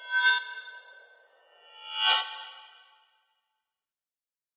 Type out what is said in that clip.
(no speech)